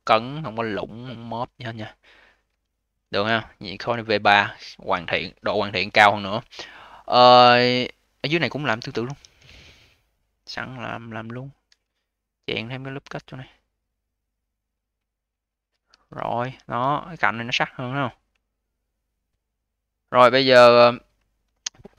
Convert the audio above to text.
cấn, không có lũng, không móp gì hết nha. Được ha, vậy khối này V3 hoàn thiện, độ hoàn thiện cao hơn nữa. Ở dưới này cũng làm tương tự luôn. Sẵn làm luôn. Chèn thêm cái lớp cách chỗ này. Rồi, đó, cái cạnh này nó sắc hơn không? Rồi bây giờ